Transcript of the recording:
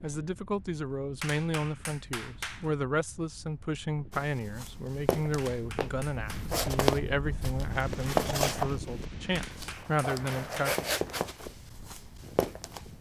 as the difficulties arose mainly on the frontiers, where the restless and pushing pioneers were making their way with gun and axe, and nearly everything that happened was the result of chance, rather than of practice.